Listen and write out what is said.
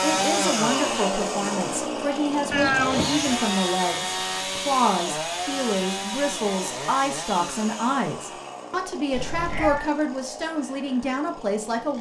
It is a wonderful performance, for he has withdrawn even from the legs, claws, feelers, bristles, eye stalks, and eyes. Ought to be a trapdoor covered with stones leading down a place like a